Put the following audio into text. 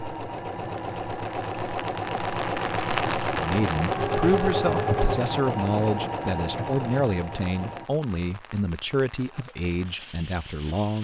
Maiden, prove yourself a possessor of knowledge that is ordinarily obtained only in the maturity of age and after long